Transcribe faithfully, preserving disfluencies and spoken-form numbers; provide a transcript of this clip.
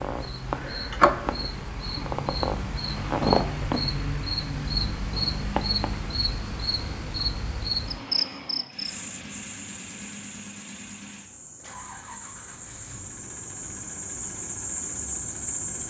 (no speech)